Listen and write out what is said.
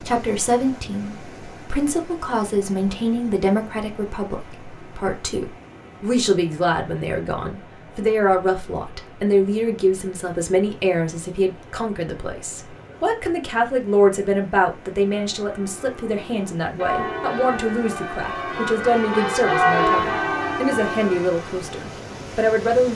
Chapter 17, Principal Causes Maintaining the Democratic Republic, Part 2. We shall be glad when they are gone, for they are a rough lot, and their leader gives himself as many airs as if he had conquered the place. What can the Catholic lords have been about that they managed to let them slip through their hands in that way, not wanting to lose the crack, which has done me good service in my time? It is a handy little coaster, but I would rather